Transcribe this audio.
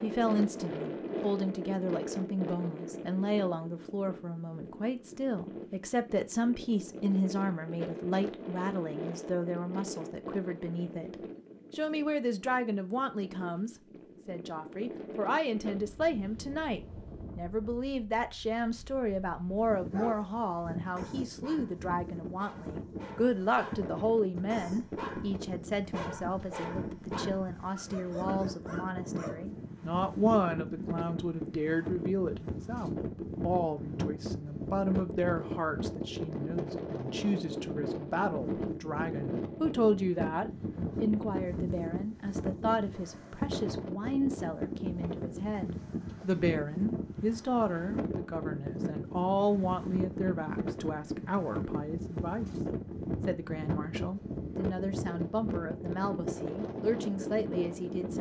He fell instantly, holding together like something boneless, and lay along the floor for a moment quite still, except that some piece in his armor made a light rattling as though there were muscles that quivered beneath it. "Show me where this dragon of Wantley comes," said Joffrey, "for I intend to slay him tonight. Never believed that sham story about More of Moor Hall and how he slew the dragon of Wantley. Good luck to the holy men," each had said to himself as he looked at the chill and austere walls of the monastery. "Not one of the clowns would have dared reveal it himself, but all rejoice in the bottom of their hearts that she knows it and chooses to risk battle with the dragon." "Who told you that?" inquired the Baron, as the thought of his precious wine cellar came into his head. "The Baron, his daughter, the governess, and all Wantley at their backs to ask our pious advice," said the Grand Marshal. Another sound bumper of the Malvoisie, lurching slightly as he did so.